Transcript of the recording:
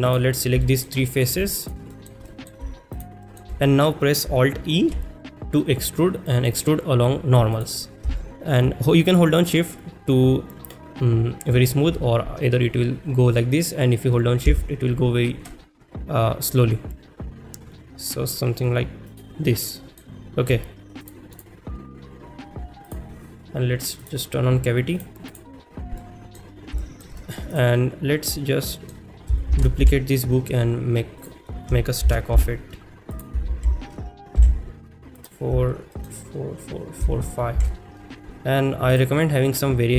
Now let's select these 3 faces and now press Alt E to extrude and extrude along normals, and you can hold down Shift to very smooth, or either it will go like this, and if you hold down Shift it will go very slowly, so something like this. Okay, and let's just turn on cavity and let's just duplicate this book and make a stack of it. 4 4 4 4 5, and I recommend having some variation